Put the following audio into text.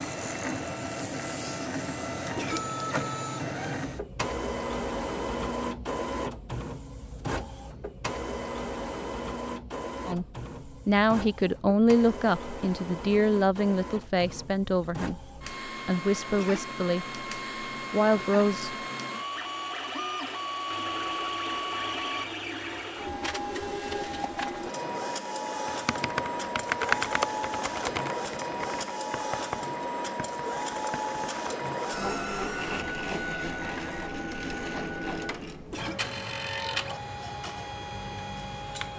Now he could only look up into the dear loving little face bent over him, and whisper wistfully, "Wild Rose."